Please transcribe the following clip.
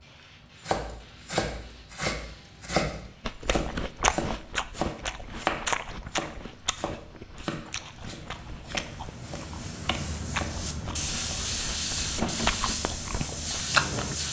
(no speech)